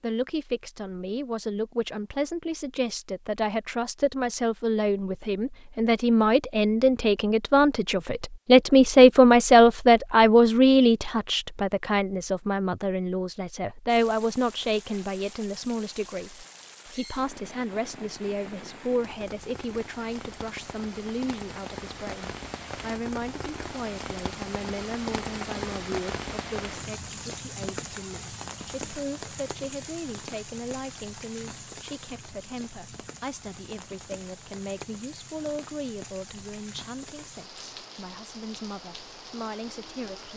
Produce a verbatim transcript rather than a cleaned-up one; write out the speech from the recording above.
The look he fixed on me was a look which unpleasantly suggested that I had trusted myself alone with him, and that he might end in taking advantage of it. Let me say for myself that I was really touched by the kindness of my mother-in-law's letter, though I was not shaken by it in the smallest degree. He passed his hand restlessly over his forehead, as if he were trying to brush some delusion out of his brain. I reminded him quietly, by my manner more than by my words, of the respect which he owed to me. It proved that she had really taken a liking to me. She kept her temper. I study everything that can make me useful or agreeable to your enchanting sex, my husband's mother, smiling satirically